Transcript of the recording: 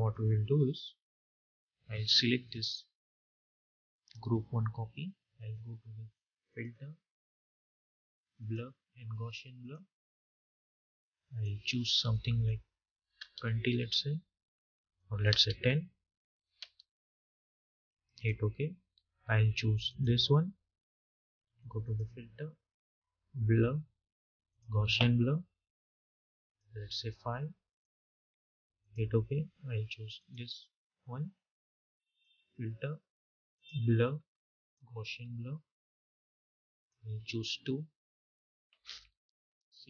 what we will do is I'll select this group 1 copy. I'll go to the filter, blur and Gaussian blur. I'll choose something like 20, let's say, or let's say 10. Hit OK. I'll choose this one. Go to the filter, blur, Gaussian blur. Let's say 5. Hit OK. I'll choose this one. Filter, blur, Gaussian blur. I'll choose 2.